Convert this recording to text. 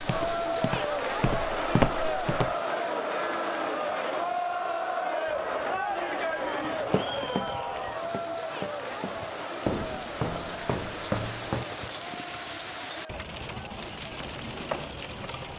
(no speech)